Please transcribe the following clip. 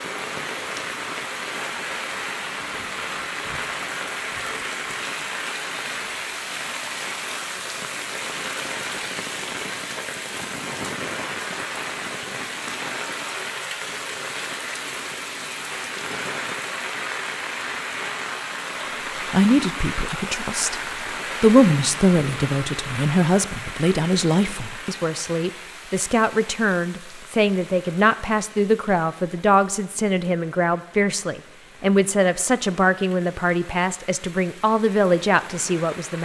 I needed people I could trust. The woman was thoroughly devoted to me, and her husband would lay down his life for her. They were asleep. The scout returned, saying that they could not pass through the crowd, for the dogs had scented him and growled fiercely, and would set up such a barking when the party passed as to bring all the village out to see what was the matter.